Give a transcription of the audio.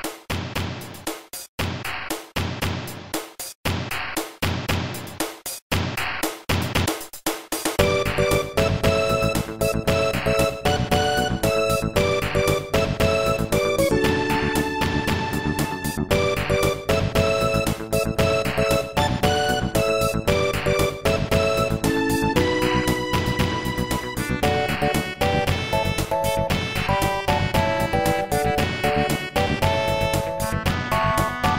(no speech)